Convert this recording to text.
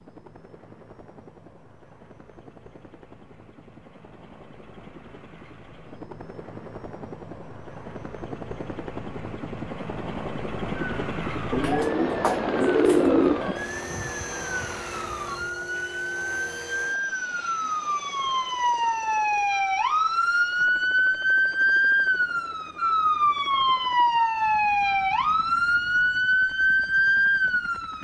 (no speech)